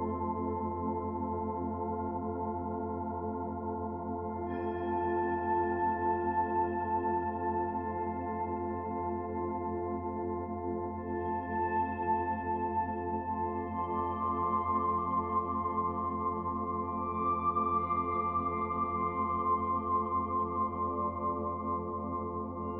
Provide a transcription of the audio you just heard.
(no speech)